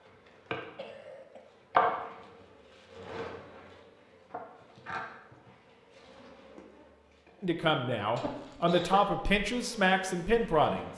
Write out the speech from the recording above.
To come now on the top of pinches, smacks, and pin proddings.